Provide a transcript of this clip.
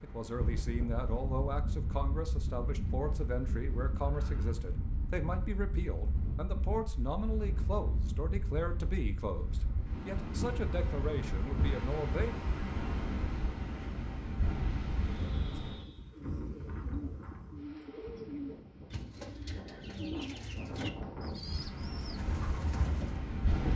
It was early seen that, although acts of Congress established ports of entry where commerce existed, they might be repealed, and the ports nominally closed or declared to be closed. Yet such a declaration would be of no avail.